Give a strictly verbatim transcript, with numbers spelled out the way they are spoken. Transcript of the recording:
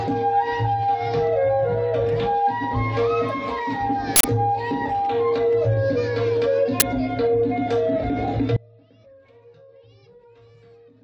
(no speech)